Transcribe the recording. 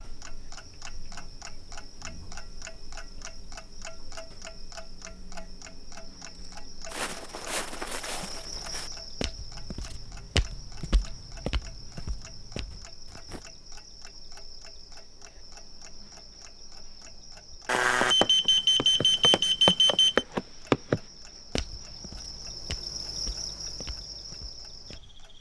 (no speech)